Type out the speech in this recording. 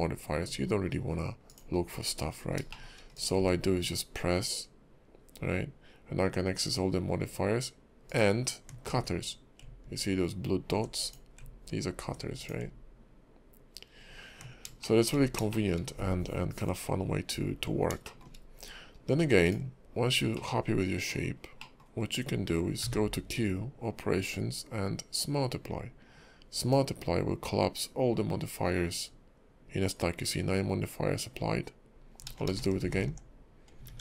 modifiers. You don't really want to look for stuff, right? So all I do is just press, right? And I can access all the modifiers and cutters. You see those blue dots? These are cutters, right? So it's really convenient and kind of fun way to work. Then again, once you're happy with your shape, what you can do is go to Q, Operations, and Smartiply. Smartiply will collapse all the modifiers in a stack. You see 9 modifiers applied. Well, let's do it again.